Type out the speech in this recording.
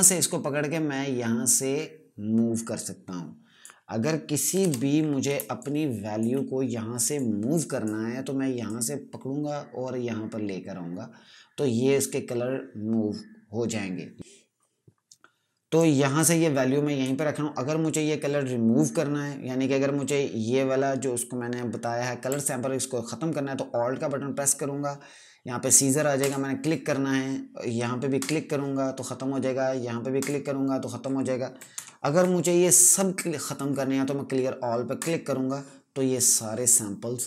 से इसको पकड़ के मैं यहाँ से मूव कर सकता हूँ। अगर किसी भी मुझे अपनी वैल्यू को यहाँ से मूव करना है तो मैं यहाँ से पकड़ूंगा और यहाँ पर लेकर आऊँगा, तो ये इसके कलर मूव हो जाएंगे। तो यहाँ से ये वैल्यू मैं यहीं पर रख रहा हूँ। अगर मुझे ये कलर रिमूव करना है, यानी कि अगर मुझे ये वाला जो उसको मैंने बताया है कलर सैंपल, इसको ख़त्म करना है, तो ऑल्ट का बटन प्रेस करूँगा, यहाँ पे सीजर आ जाएगा, मैंने क्लिक करना है, यहाँ पे भी क्लिक करूँगा तो ख़त्म हो जाएगा, यहाँ पे भी क्लिक करूँगा तो ख़त्म हो जाएगा। अगर मुझे ये सब ख़त्म करने हैं तो मैं क्लियर ऑल पे क्लिक करूँगा तो ये सारे सैंपल्स